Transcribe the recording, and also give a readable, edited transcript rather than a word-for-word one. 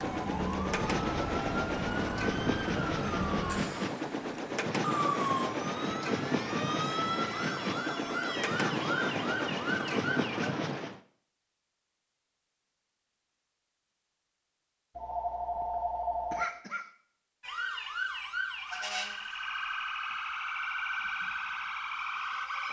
(no speech)